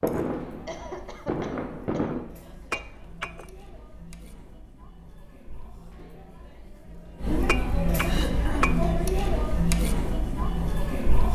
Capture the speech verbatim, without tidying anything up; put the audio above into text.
(no speech)